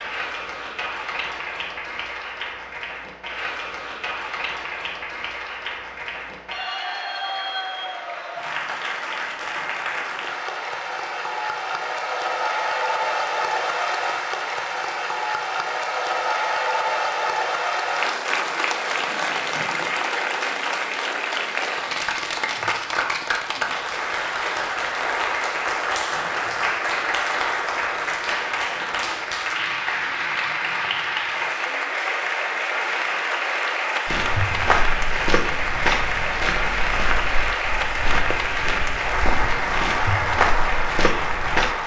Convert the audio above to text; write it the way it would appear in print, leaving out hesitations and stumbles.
(no speech)